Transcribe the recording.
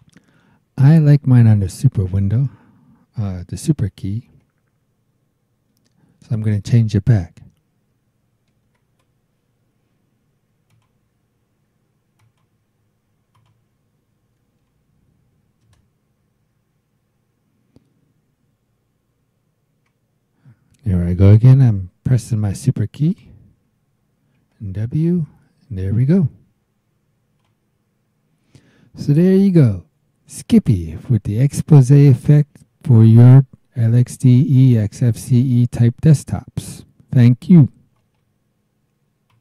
I like mine on the super window, the super key. So I'm going to change it back. There I go again. I'm pressing my super key. And W. And there we go. So there you go. Skippy with the expose effect for your LXDE, XFCE type desktops. Thank you.